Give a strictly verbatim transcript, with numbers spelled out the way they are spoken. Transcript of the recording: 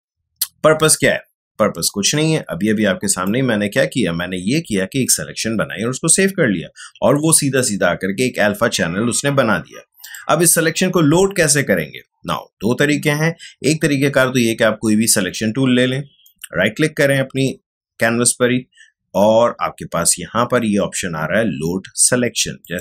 Purpose क्या है? Purpose कुछ नहीं है, अभी अभी आपके सामने मैंने क्या किया, मैंने ये किया कि एक सिलेक्शन बनाई और उसको सेव कर लिया और वो सीधा सीधा आकर के एक अल्फा चैनल उसने बना दिया। अब इस सिलेक्शन को लोड कैसे करेंगे? नाउ दो तरीके हैं। एक तरीके कार तो ये कि आप कोई भी सिलेक्शन टूल ले लें, राइट क्लिक करें अपनी कैनवस पर ही और आपके पास यहाँ पर ये ऑप्शन आ रहा है लोड सिलेक्शन।